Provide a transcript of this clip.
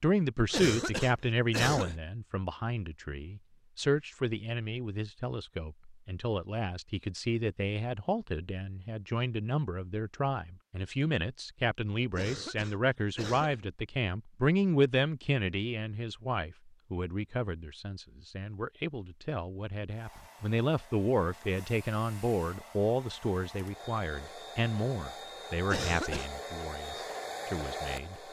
During the pursuit, the captain every now and then, from behind a tree, searched for the enemy with his telescope, until at last he could see that they had halted and had joined a number of their tribe. In a few minutes, Captain Leebrace and the wreckers arrived at the camp, bringing with them Kennedy and his wife, who had recovered their senses and were able to tell what had happened. When they left the wharf, they had taken on board all the stores they required, and more. They were happy and glorious. It was made.